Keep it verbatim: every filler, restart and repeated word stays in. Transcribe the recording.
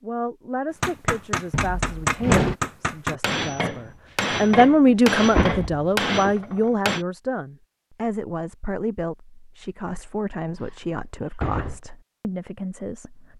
Well, let us take pictures as fast as we can, suggested Jasper. And then when we do come up with Adela, why, you'll have yours done. As it was, partly built, she cost four times what she ought to have cost. Significances.